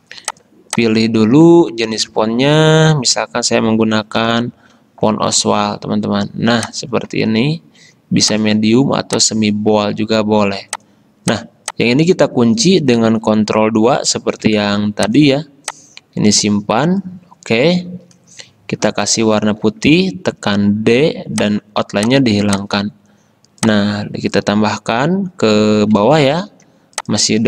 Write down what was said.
Pilih dulu jenis fontnya, misalkan saya menggunakan font Oswald teman-teman. Nah seperti ini, bisa medium atau semi bold juga boleh. Nah yang ini kita kunci dengan Ctrl 2 seperti yang tadi ya. Ini simpan, oke. Kita kasih warna putih, tekan D dan outline-nya dihilangkan. Nah kita tambahkan ke bawah ya, masih